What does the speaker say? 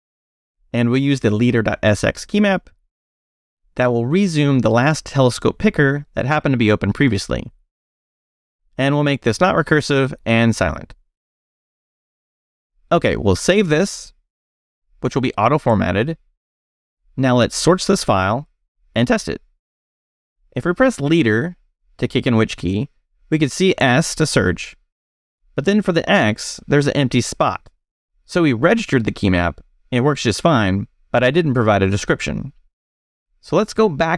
And we'll use the leader.sx key map that will resume the last telescope picker that happened to be open previously. And we'll make this not recursive and silent. Okay, we'll save this, which will be auto-formatted. Now let's source this file and test it. If we press leader to kick in which key, we can see S to search, but then for the X, there's an empty spot. So we registered the key map, it works just fine, but I didn't provide a description. So let's go back